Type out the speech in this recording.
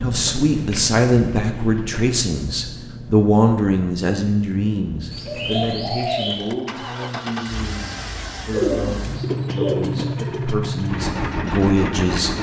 How sweet the silent backward tracings, the wanderings as in dreams, the meditation of old time dreams, the loves, persons, voyages,